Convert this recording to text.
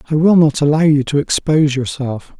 I will not allow you to expose yourself.